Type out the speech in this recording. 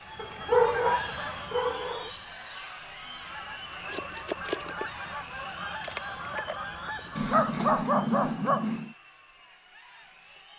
(no speech)